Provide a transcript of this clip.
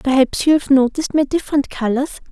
Perhaps you have noticed my different colors